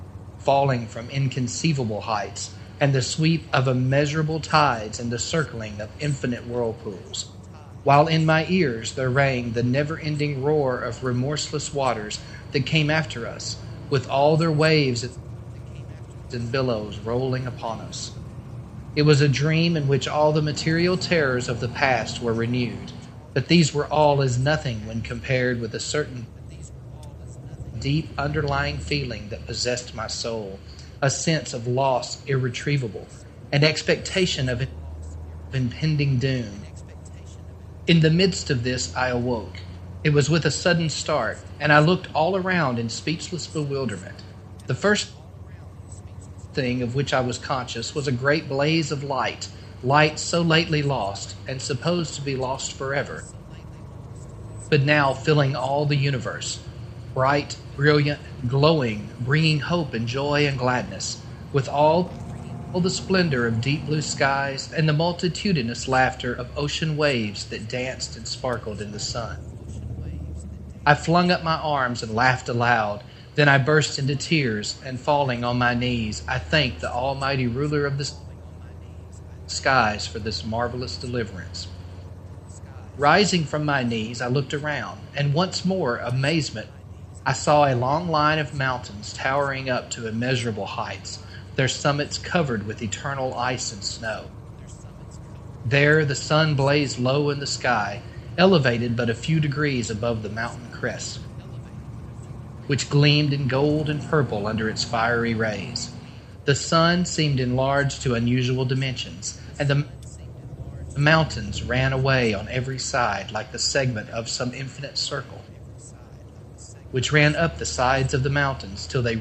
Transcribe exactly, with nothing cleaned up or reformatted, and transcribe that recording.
falling from inconceivable heights, and the sweep of immeasurable tides and the circling of infinite whirlpools, while in my ears there rang the never-ending roar of remorseless waters that came after us, with all their waves and billows rolling upon us. It was a dream in which all the material terrors of the past were renewed, but these were all as nothing when compared with a certain deep underlying feeling that possessed my soul, a sense of loss irretrievable, and expectation of impending doom. In the midst of this I awoke. It was with a sudden start, and I looked all around in speechless bewilderment. The first thing of which I was conscious was a great blaze of light, light so lately lost, and supposed to be lost forever, but now filling all the universe, bright, brilliant, glowing, bringing hope and joy and gladness, with all, all the splendor of deep blue skies and the multitudinous laughter of ocean waves that danced and sparkled in the sun. I flung up my arms and laughed aloud. Then I burst into tears, and falling on my knees, I thanked the almighty ruler of the skies for this marvelous deliverance. Rising from my knees, I looked around, and once more, amazement, I saw a long line of mountains towering up to immeasurable heights, their summits covered with eternal ice and snow. There the sun blazed low in the sky, elevated but a few degrees above the mountain crest, which gleamed in gold and purple under its fiery rays. The sun seemed enlarged to unusual dimensions, and the mountains ran away on every side like the segment of some infinite circle, which ran up the sides of the mountains till they